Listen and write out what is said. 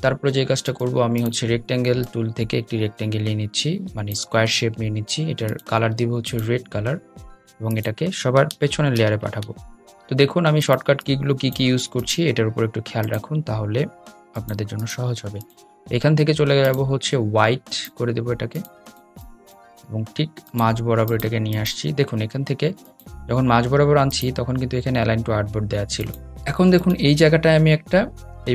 তারপরে যে কাজটা করব আমি হচ্ছে রেক্ট্যাঙ্গেল টুল থেকে একটি রেক্ট্যাঙ্গেল নিয়ে নিচ্ছি, মানে স্কোয়ার শেপ নিয়ে নিচ্ছি। এটার কালার দিব হচ্ছে রেড কালার এবং এটাকে সবার পেছনের লেয়ারে পাঠাবো। তো দেখুন আমি শর্টকাট কিগুলো কি ইউজ করছি এটার উপর একটু খেয়াল রাখুন, তাহলে আপনাদের জন্য সহজ হবে। এখান থেকে চলে যাব হচ্ছে হোয়াইট করে দেবো এটাকে এবং ঠিক মাঝ বরাবর এটাকে নিয়ে আসছি। দেখুন এখান থেকে যখন মাঝ বরাবর আনছি তখন কিন্তু এখানে অ্যালাইন টু আর্টবোর্ড দেওয়া ছিল। এখন দেখুন এই জায়গাটায় আমি একটা